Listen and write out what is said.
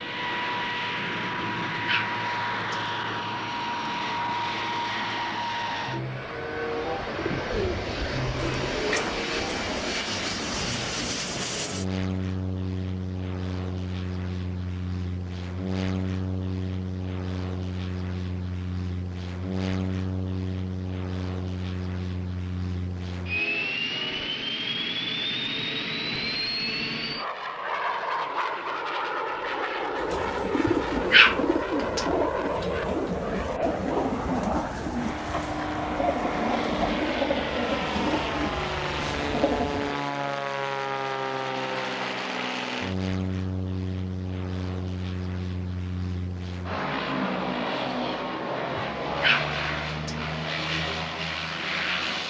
(no speech)